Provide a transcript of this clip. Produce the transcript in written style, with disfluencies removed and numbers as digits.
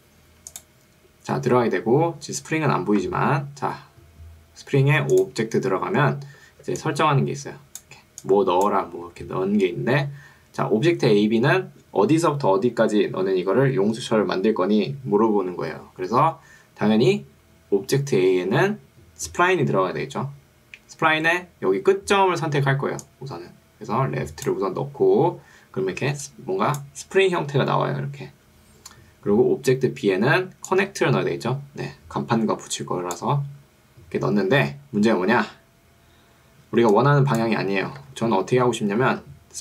자, 들어가게 되고, 지금 스프링은 안 보이지만, 자, 스프링에 오브젝트 들어가면 이제 설정하는 게 있어요. 이렇게 뭐 넣어라, 뭐 이렇게 넣은 게 있는데, 자, 오브젝트 AB는 어디서부터 어디까지 너는 이거를 용수철 만들 거니 물어보는 거예요. 그래서 당연히 오브젝트 A에는 스플라인이 들어가야 되겠죠. 스플라인에 여기 끝점을 선택할 거예요, 우선은. 그래서 레프트를 우선 넣고, 그러면 이렇게 뭔가 스프링 형태가 나와요, 이렇게. 그리고 오브젝트 B에는 커넥트를 넣어야 되겠죠. 네, 간판과 붙일 거라서 이렇게 넣었는데, 문제가 뭐냐? 우리가 원하는 방향이 아니에요. 저는 어떻게 하고 싶냐면